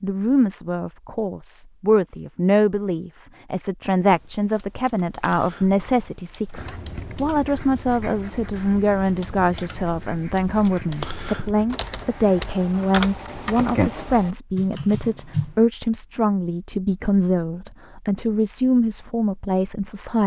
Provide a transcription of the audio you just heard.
The rumours were, of course, worthy of no belief, as the transactions of the Cabinet are of necessity secret. "Well, I dress myself as a citizen, go and disguise yourself, and then come with me." At length a day came when one of his friends, being admitted, urged him strongly to be consoled, and to resume his former place in society.